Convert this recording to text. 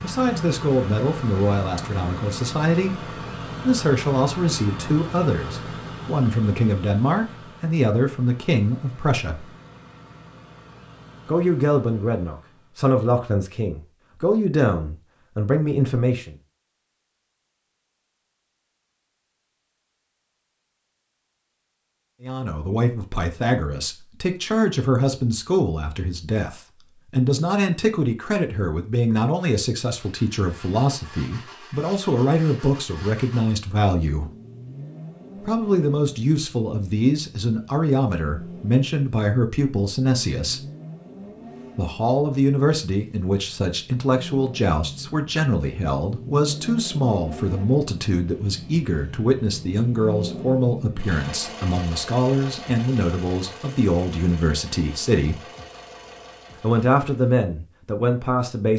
Besides this gold medal from the Royal Astronomical Society, Miss Herschel also received 2 others, one from the King of Denmark and the other from the King of Prussia. Go you Gelban Grednach, son of Lochlan's king, go you down and bring me information. Theano, the wife of Pythagoras, take charge of her husband's school after his death. And does not antiquity credit her with being not only a successful teacher of philosophy, but also a writer of books of recognized value? Probably the most useful of these is an areometer mentioned by her pupil Synesius. The hall of the university in which such intellectual jousts were generally held was too small for the multitude that was eager to witness the young girl's formal appearance among the scholars and the notables of the old university city. And went after the men that went past the base